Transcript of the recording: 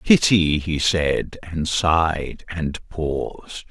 "Pity," he said, and sighed, and paused.